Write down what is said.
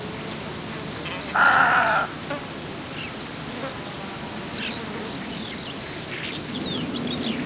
(no speech)